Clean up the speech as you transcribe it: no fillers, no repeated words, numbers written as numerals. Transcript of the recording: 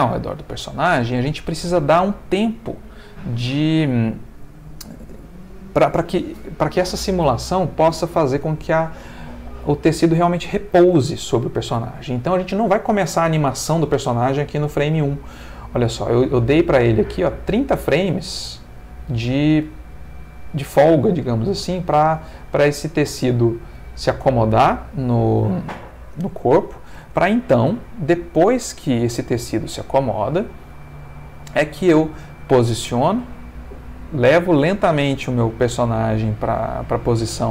ao redor do personagem, a gente precisa dar um tempo para que essa simulação possa fazer com que o tecido realmente repouse sobre o personagem. Então a gente não vai começar a animação do personagem aqui no frame 1. Olha só, eu dei para ele aqui 30 frames de folga, digamos assim, para esse tecido se acomodar no corpo, para então, depois que esse tecido se acomoda, é que eu posiciono, levo lentamente o meu personagem para a posição